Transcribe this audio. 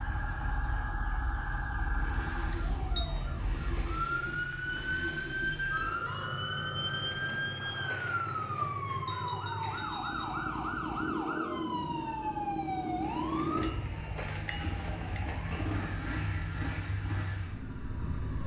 (no speech)